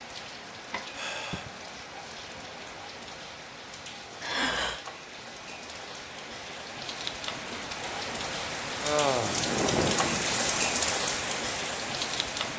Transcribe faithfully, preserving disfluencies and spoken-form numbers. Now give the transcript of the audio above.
oh